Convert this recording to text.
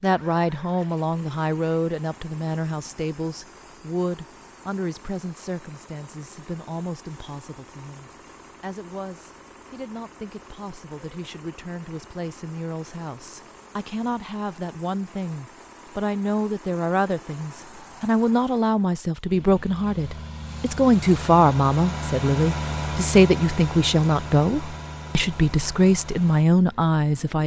That ride home along the high road and up to the Manor House stables would, under his present circumstances, have been almost impossible to him. As it was, he did not think it possible that he should return to his place in the Earl's house. "I cannot have that one thing, but I know that there are other things, and I will not allow myself to be broken hearted." "It's going too far, mamma," said Lily, "to say that you think we shall not go. I should be disgraced in my own eyes if I